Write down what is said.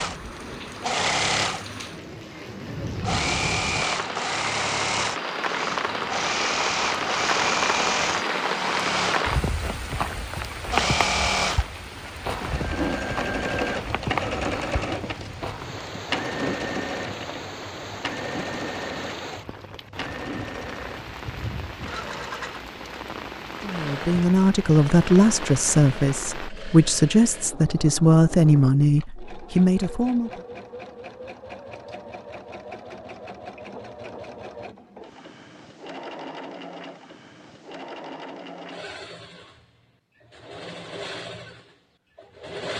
Being an article of that lustrous surface, which suggests that it is worth any money, he made a formal...